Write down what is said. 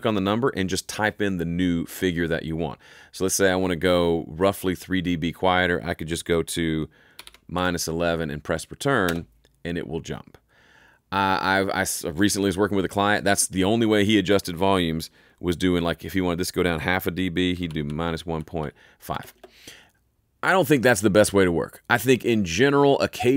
on the number and just type in the new figure that you want. So let's say I want to go roughly 3 dB quieter. I could just go to -11 and press return, and it will jump. I recently was working with a client. That's the only way he adjusted volumes, was doing, like, if he wanted this to go down half a dB, he'd do -1.5. I don't think that's the best way to work. I think in general, occasionally